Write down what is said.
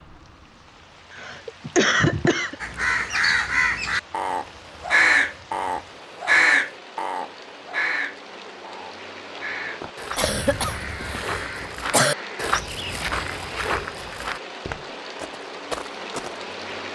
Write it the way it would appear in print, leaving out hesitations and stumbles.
(no speech)